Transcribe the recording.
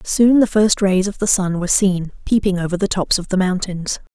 Soon the first rays of the sun were seen, peeping over the tops of the mountains.